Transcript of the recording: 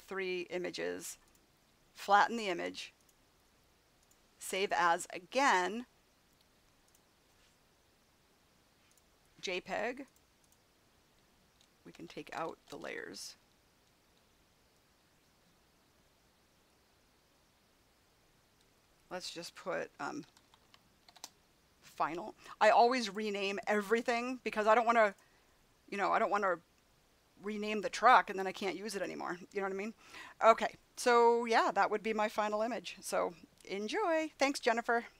3 images, flatten the image, save as again, JPEG. We can take out the layers. Let's just put final. I always rename everything because I don't want to, you know, I don't want to rename the truck and then I can't use it anymore. You know what I mean? Okay, so yeah, that would be my final image. So enjoy. Thanks, Jennifer.